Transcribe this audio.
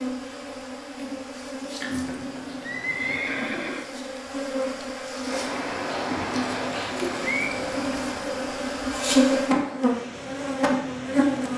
(no speech)